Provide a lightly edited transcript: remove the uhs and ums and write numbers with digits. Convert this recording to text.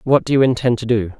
What do you intend to do?